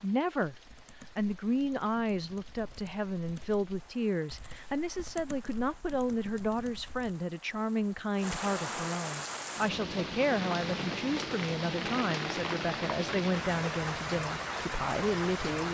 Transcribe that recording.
Never!" And the green eyes looked up to heaven and filled with tears, and Mrs. Sedley could not but own that her daughter's friend had a charming, kind heart of her own. "I shall take care how I let you choose for me another time," said Rebecca, as they went down again to dinner. Occupied in knitting